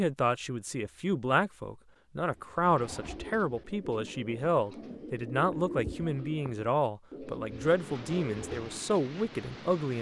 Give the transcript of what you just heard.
had thought she would see a few black folk, not a crowd of such terrible people as she beheld. They did not look like human beings at all, but like dreadful demons. They were so wicked and ugly